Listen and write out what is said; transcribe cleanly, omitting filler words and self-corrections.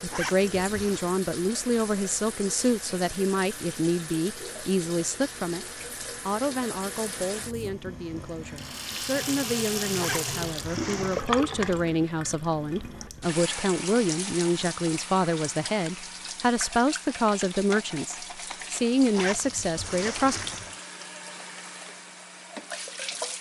with the gray gabardine drawn but loosely over his silken suit so that he might, if need be, easily slip from it, Otto van Arkel boldly entered the enclosure. Certain of the younger nobles, however, who were opposed to the reigning House of Holland, of which Count William, young Jacqueline's father, was the head, had espoused the cause of the merchants, seeing in their success greater prospects.